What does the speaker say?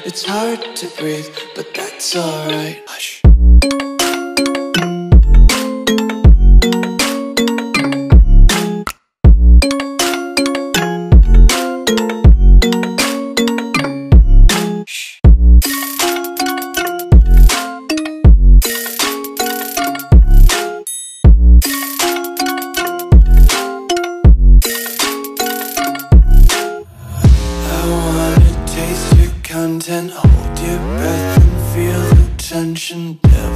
It's hard to breathe, but that's alright. Hush. Content, hold your breath and feel the tension.